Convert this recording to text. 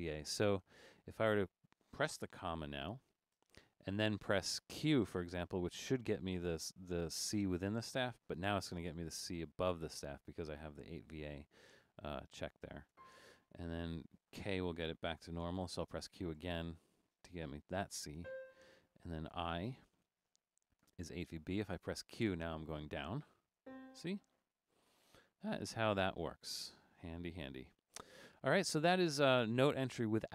So if I were to press the comma now, and then press Q, for example, which should get me the C within the staff, but now it's going to get me the C above the staff because I have the 8VA check there. And then K will get it back to normal, so I'll press Q again to get me that C. And then I is 8VB. If I press Q, now I'm going down. See? That is how that works. Handy, handy. All right, so that is note entry without